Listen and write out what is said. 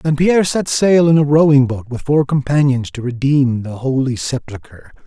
Then Pierre set sail in a rowing boat with 4 companions to redeem the Holy Sepulchre.